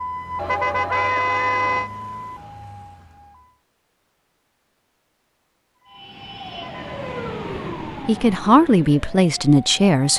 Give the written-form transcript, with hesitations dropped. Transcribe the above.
He could hardly be placed in a chair,